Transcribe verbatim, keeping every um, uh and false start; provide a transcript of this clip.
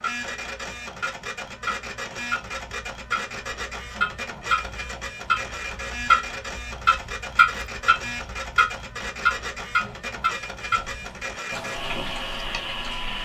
(no speech)